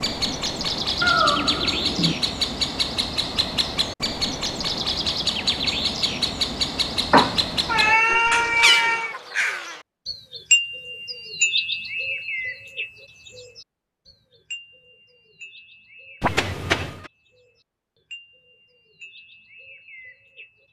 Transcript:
(no speech)